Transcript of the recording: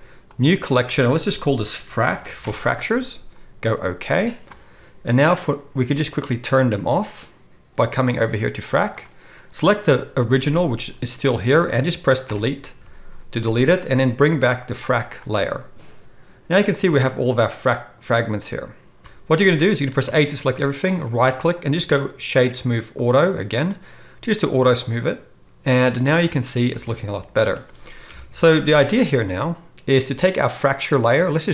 New collection, let's just call this frac for fractures. Go OK. And now we could just quickly turn them off by coming over here to frac. Select the original, which is still here, and just press delete to delete it, and then bring back the frac layer. Now you can see we have all of our fragments here. What you're going to do is you're going to press A to select everything, right click, and just go Shade Smooth Auto again, just to auto smooth it. And now you can see it's looking a lot better. So the idea here now is to take our fracture layer, let's just